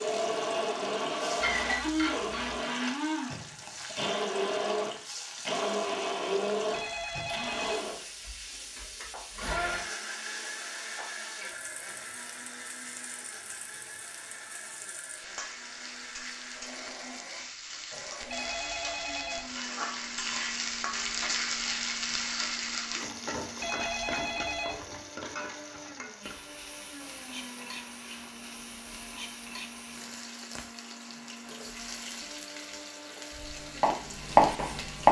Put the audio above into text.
(no speech)